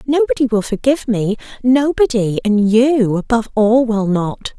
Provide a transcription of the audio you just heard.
Nobody will forgive me. Nobody, and you above all will not.